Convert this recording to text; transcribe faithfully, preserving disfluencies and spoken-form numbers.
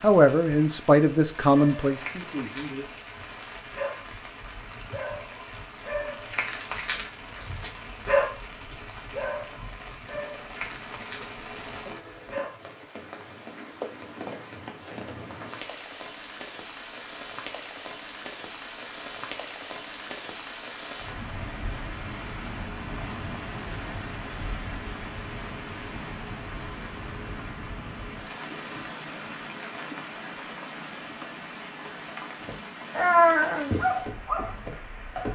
However, in spite of this commonplace conclusion,